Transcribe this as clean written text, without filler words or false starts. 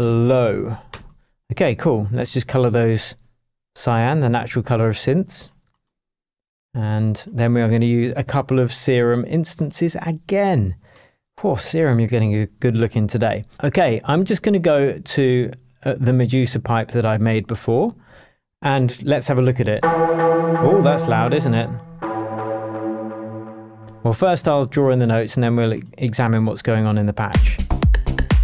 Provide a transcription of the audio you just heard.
low. Okay, cool. Let's just color those cyan, the natural color of synths. And then we are going to use a couple of serum instances again. Poor serum, you're getting a good look in today. Okay, I'm just going to go to the Medusa pipe that I made before, and let's have a look at it. Oh, that's loud, isn't it? Well, first I'll draw in the notes and then we'll examine what's going on in the patch.